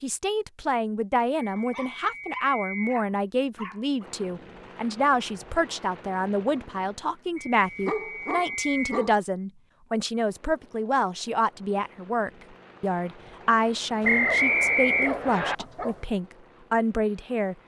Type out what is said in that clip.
He stayed playing with Diana more than half an hour more than I gave him leave to, and now she's perched out there on the woodpile talking to Matthew, 19 to the dozen, when she knows perfectly well she ought to be at her work. Yard, eyes shining, cheeks faintly flushed with pink, unbraided hair